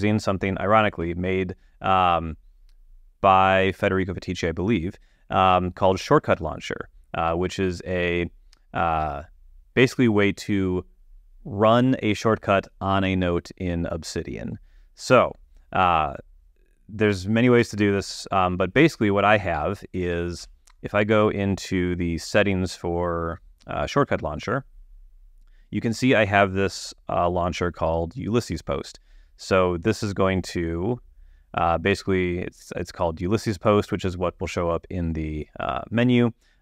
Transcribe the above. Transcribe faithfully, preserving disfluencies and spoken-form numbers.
something ironically made um, by Federico Viticci, I believe, um, called Shortcut Launcher, uh, which is a uh, basically way to run a shortcut on a note in Obsidian. So uh, there's many ways to do this, um, but basically what I have is if I go into the settings for uh, Shortcut Launcher, you can see I have this uh, launcher called Ulysses Post. So this is going to uh, basically, it's, it's called Ulysses Post, which is what will show up in the uh, menu.